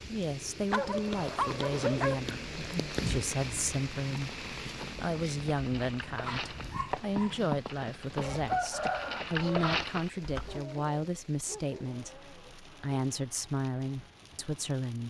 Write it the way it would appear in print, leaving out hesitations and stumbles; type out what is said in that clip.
Yes, they were delightful days in Vienna, she said, simpering. I was young then, Count. I enjoyed life with a zest. I will not contradict your wildest misstatement, I answered, smiling. Switzerland